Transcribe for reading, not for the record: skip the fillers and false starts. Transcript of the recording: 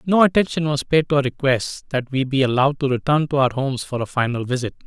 No attention was paid to our requests that we be allowed to return to our homes for a final visit.